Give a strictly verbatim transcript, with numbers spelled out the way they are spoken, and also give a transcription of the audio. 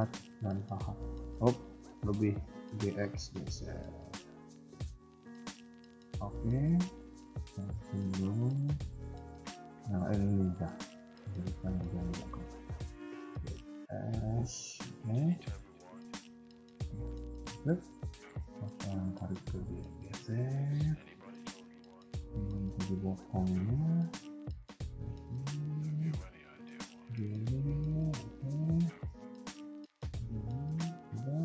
dan tahap. Oh, lebih G X geser. Oke, sini dulu. Nah, ini lidah. Berikan lidah belakang. S, oke. Terus, akan tarik ke dia geser. Ini jadi bokongnya. Gini, oke.